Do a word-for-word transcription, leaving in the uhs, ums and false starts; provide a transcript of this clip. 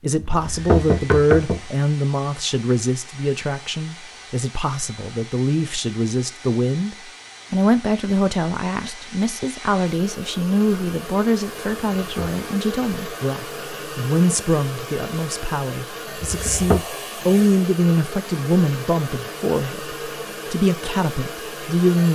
Is it possible that the bird and the moth should resist the attraction? Is it possible that the leaf should resist the wind? When I went back to the hotel, I asked Missus Allardyce if she knew who the boarders at Fir Cottage were, and she told me. Rough, wind-sprung to the utmost power, to succeed only in giving an affected woman a bump in the forehead, to be a catapult, dealing